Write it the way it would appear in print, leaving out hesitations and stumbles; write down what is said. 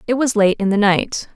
It was late in the night.